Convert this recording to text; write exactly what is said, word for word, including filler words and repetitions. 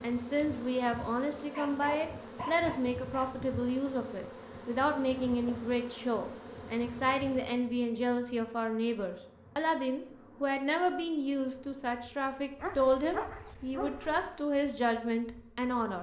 And since we have honestly come by it, let us make a profitable use of it, without making any great show, and exciting the envy and jealousy of our neighbors. Aladdin, who had never been used to such traffic, told him he would trust to his judgment and honor.